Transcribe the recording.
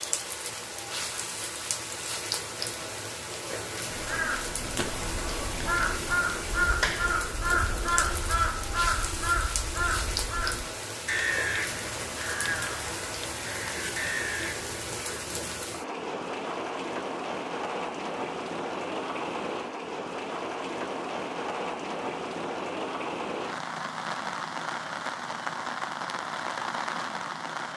(no speech)